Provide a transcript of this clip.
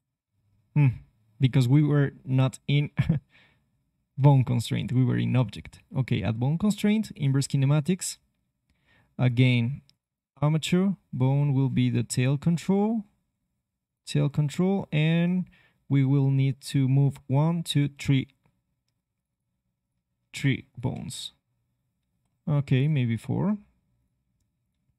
Because we were not in bone constraint, we were in object. Okay, at bone constraint, inverse kinematics. Again, amateur, bone will be the tail control, and we will need to move 1, 2, 3 bones. Okay, maybe 4.